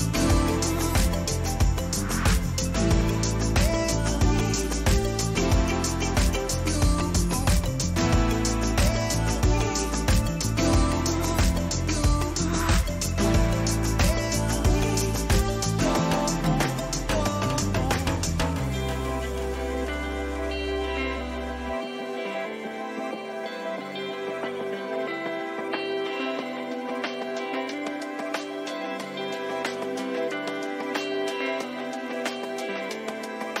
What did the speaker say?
(no speech)